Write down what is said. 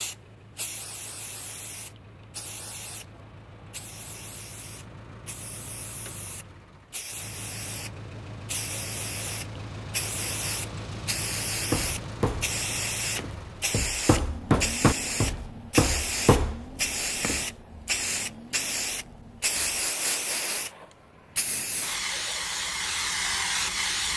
(no speech)